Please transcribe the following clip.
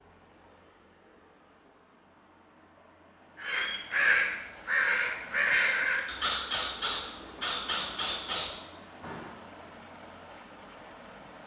(no speech)